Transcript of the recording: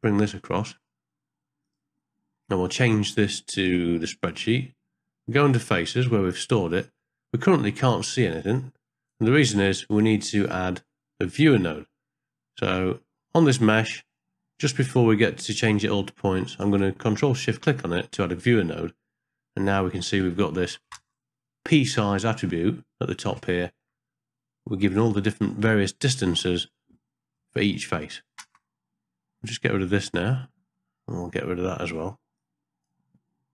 bring this across. And we'll change this to the spreadsheet. Go into Faces where we've stored it. We currently can't see anything. And the reason is we need to add a viewer node. So on this mesh, just before we get to change it all to points, I'm going to Control-Shift-Click on it to add a viewer node. And now we can see we've got this P-size attribute at the top here. We're given all the different various distances for each face. We'll just get rid of this now. And we'll get rid of that as well.